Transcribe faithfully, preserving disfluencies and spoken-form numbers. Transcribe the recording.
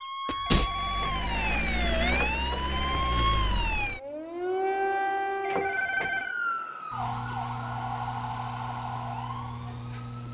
(no speech)